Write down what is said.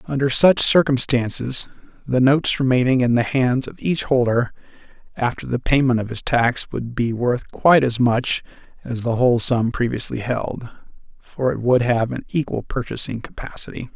Under such circumstances, the notes remaining in the hands of each holder after the payment of his tax would be worth quite as much as the whole sum previously held, for it would have an equal purchasing capacity.